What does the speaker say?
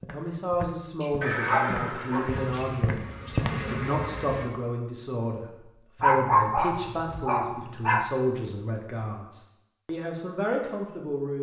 The Commissars of Smolny began by pleading an argument that could not stop the growing disorder, followed by pitched battles between soldiers and Red Guards. "We have some very comfortable rooms.